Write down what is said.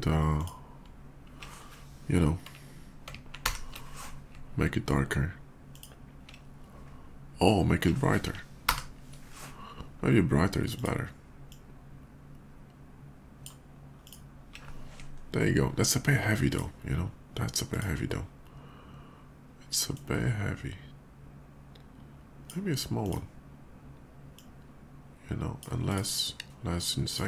you know, make it darker. Oh, make it brighter. Maybe brighter is better. There you go. That's a bit heavy though, you know. That's a bit heavy though. It's a bit heavy. Maybe a small one. You know, and less inside.